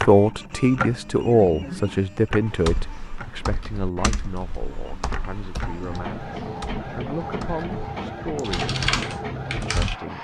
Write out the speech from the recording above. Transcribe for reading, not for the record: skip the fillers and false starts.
thought tedious to all, such as dip into it, expecting a light novel or transitory romance, and look upon stories interesting